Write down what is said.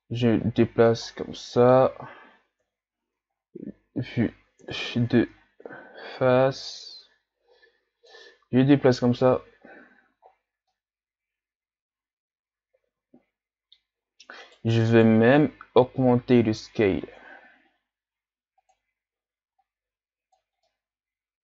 je déplace comme ça, vue de face, je déplace comme ça, je vais même augmenter le scale.